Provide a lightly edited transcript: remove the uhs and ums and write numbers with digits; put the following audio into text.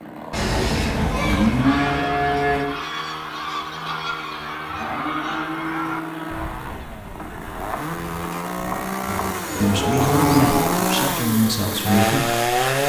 Vamos subir, chaque mouvement ça va se